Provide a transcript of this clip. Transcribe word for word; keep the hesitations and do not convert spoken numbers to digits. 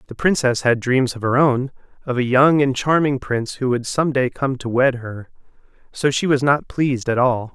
The princess had dreams of her own, of a young and charming prince who would someday come to wed her, so she was not pleased at all.